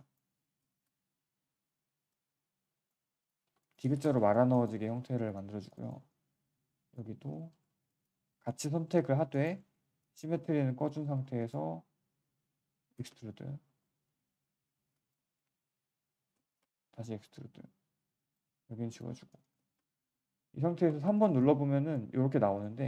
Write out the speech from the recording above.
디귿자로 말아 넣어지게 형태를 만들어주고요. 여기도 같이 선택을 하되 시메트리는 꺼준 상태에서 익스트루드, 다시 익스트루드, 여기는 지워주고, 이 상태에서 3번 눌러보면은 이렇게 나오는데